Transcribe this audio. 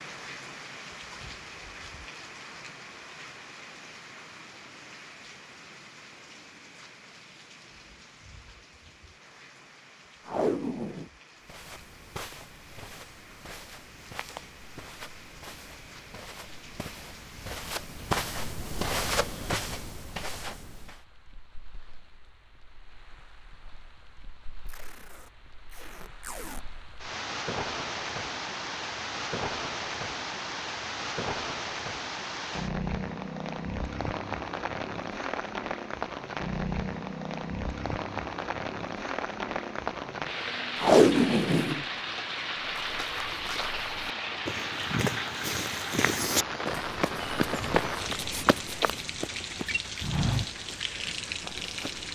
(no speech)